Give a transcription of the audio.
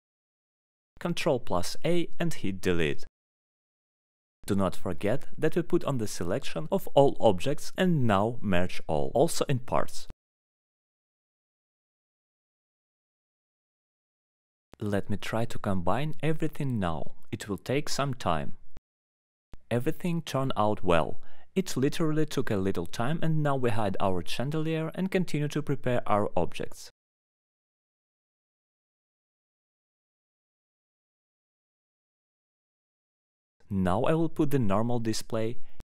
Ctrl+A and hit delete. Do not forget that we put on the selection of all objects and now merge all, also in parts. Let me try to combine everything now. It will take some time. Everything turned out well. It literally took a little time, and now we hide our chandelier and continue to prepare our objects. Now I will put the normal display.